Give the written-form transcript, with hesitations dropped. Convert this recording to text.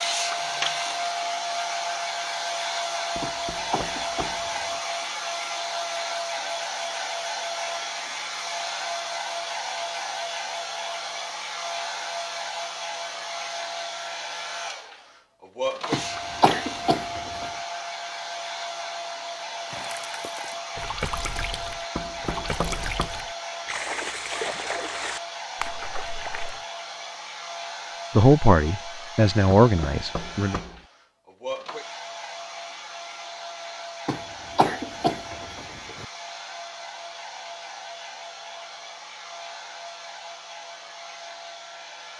The whole party, as now organized,